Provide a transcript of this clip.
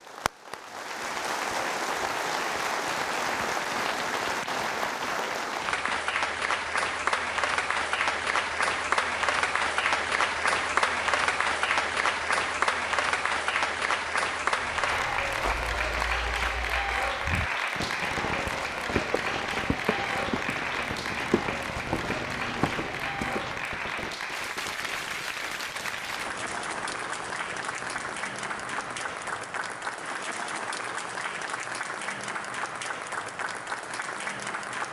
(no speech)